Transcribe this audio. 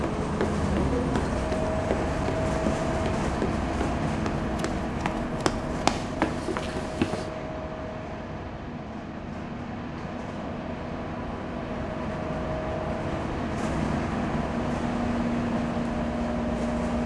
(no speech)